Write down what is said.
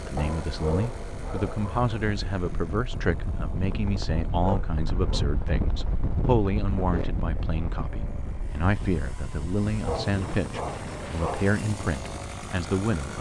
the name of this lily, but the compositors have a perverse trick of making me say all kinds of absurd things, wholly unwarranted by plain copy, and I fear that the Lily of Sandpitch will appear in print as the winner